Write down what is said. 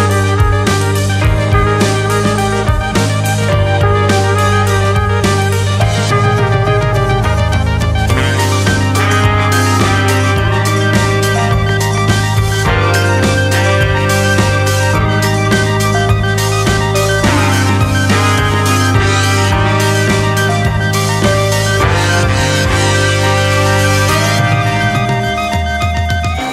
(no speech)